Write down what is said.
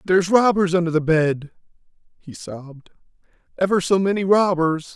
"There's robbers under the bed," he sobbed. "Ever so many robbers."